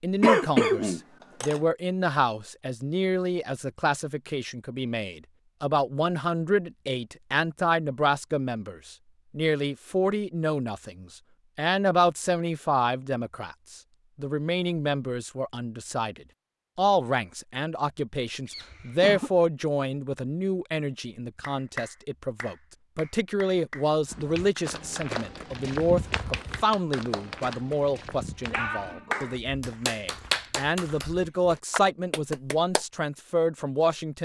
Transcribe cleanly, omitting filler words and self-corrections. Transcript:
In the new Congress, there were in the House, as nearly as the classification could be made, about 108 anti-Nebraska members, nearly 40 know-nothings, and about 75 Democrats. The remaining members were undecided. All ranks and occupations therefore joined with a new energy in the contest it provoked. Particularly was the religious sentiment of the North profoundly moved by the moral question involved till the end of May, and the political excitement was at once transferred from Washington